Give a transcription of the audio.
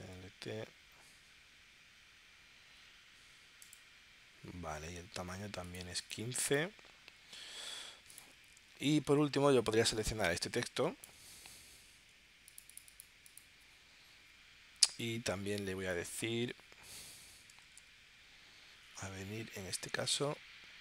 Vale, y el tamaño también es 15. Y por último yo podría seleccionar este texto y también le voy a decir a venir en este caso